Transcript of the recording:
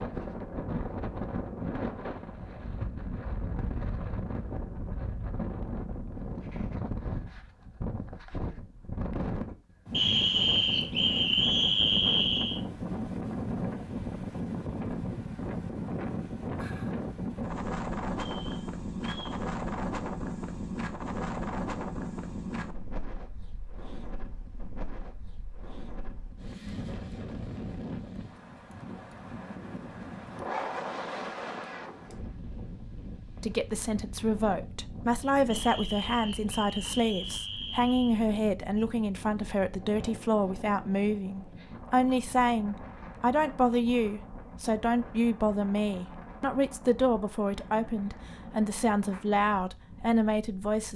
To get the sentence revoked. Maslova sat with her hands inside her sleeves, hanging her head and looking in front of her at the dirty floor without moving, only saying, "I don't bother you, so don't you bother me." Not reached the door before it opened, and the sounds of loud, animated voices